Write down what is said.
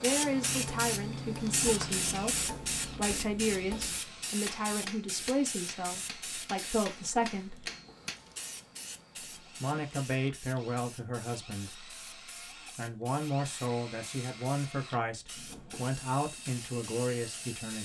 There is the tyrant who conceals himself, like Tiberius, and the tyrant who displays himself, like Philip II. Monica bade farewell to her husband, and one more soul that she had won for Christ went out into a glorious eternity.